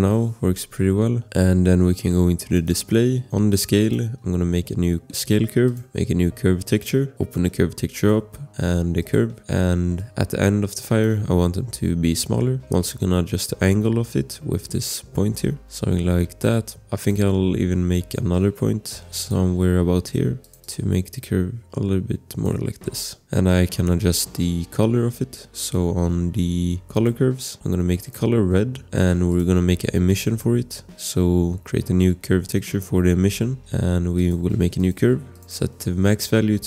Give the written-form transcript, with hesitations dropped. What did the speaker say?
now works pretty well. And then we can go into the display. On the scale, I'm gonna make a new scale curve, make a new curve texture, open the curve texture up and the curve. And at the end of the fire, I want them to be smaller. I'm also gonna adjust the angle of it with this point here, something like that. I think I'll even make another point somewhere about here to make the curve a little bit more like this. And I can adjust the color of it. So on the color curves, I'm gonna make the color red, and we're gonna make an emission for it. So create a new curve texture for the emission, and we will make a new curve. Set the max value